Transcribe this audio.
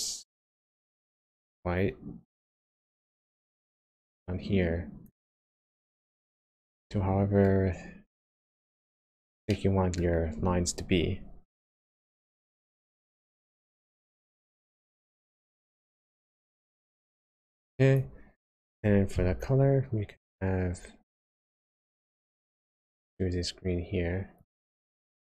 white on here. So however thick you want your lines to be. Okay, and for the color we can have through this green here.